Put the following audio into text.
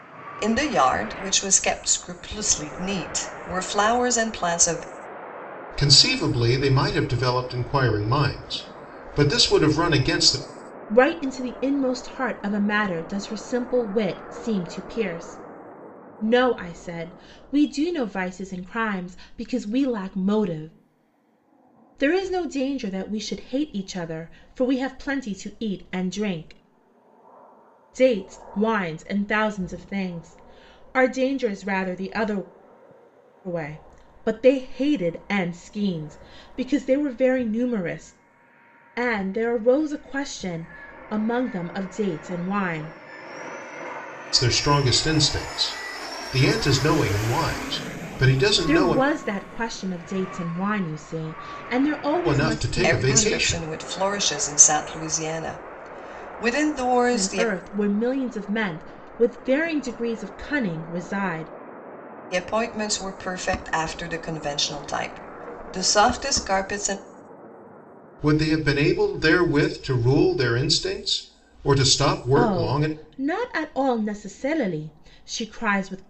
In the yard, which was kept scrupulously neat, were flowers and plants of... Conceivably, they might have developed inquiring minds, but this would have run against them. Right into the inmost heart of a matter does her simple wit seem to pierce. No, I said, we do know vices and crimes because we lack motive. There is no danger that we should hate each other, for we have plenty to eat and drink. Dates, wines, and thousands of things. Our danger is rather the other way. But they hated and schemed, because they were very numerous, and there arose a question among them of dates and wine. It's their strongest instincts. The ant is knowing and wise, but he doesn't know... There was that question of dates and wine, you see, and there always enough to take a vacation with flourishes in South Louisiana. Within doors, the earth, where millions of men with varying degrees of cunning reside. The appointments were perfect after the conventional type. The softest carpets and... Would they have been able therewith to rule their instincts, or to stop work long and... Not at all necessarily, she cries with